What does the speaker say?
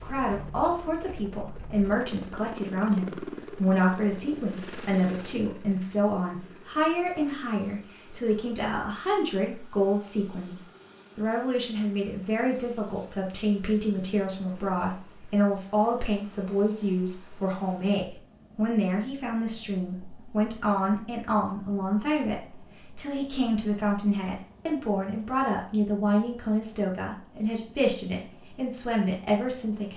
A crowd of all sorts of people and merchants collected round him. One offered a sequin, another 2, and so on, higher and higher, till they came to 100 gold sequins. The revolution had made it very difficult to obtain painting materials from abroad, and almost all the paints the boys used were homemade. When there, he found the stream, went on and on alongside of it, till he came to the fountainhead, and born and brought up near the winding Conestoga, and had fished in it and swam in it ever since they